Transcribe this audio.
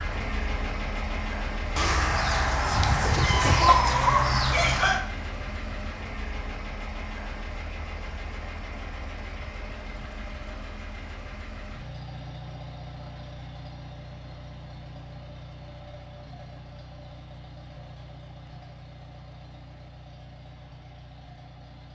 (no speech)